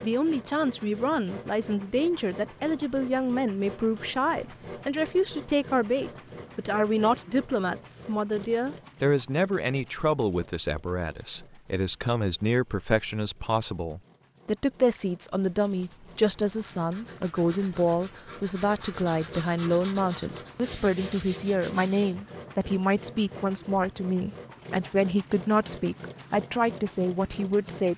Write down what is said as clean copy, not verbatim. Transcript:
The only chance we run lies in the danger that eligible young men may prove shy and refuse to take our bait. But are we not diplomats, mother dear? There is never any trouble with this apparatus. It has come as near perfection as possible. They took their seats on the dummy just as the sun, a golden ball, was about to glide behind Lone Mountain. Whispered into his ear my name, that he might speak once more to me. And when he could not speak, I tried to say what he would say